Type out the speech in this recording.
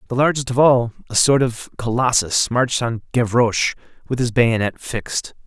The largest of all, a sort of colossus, marched on Gavroche with his bayonet fixed.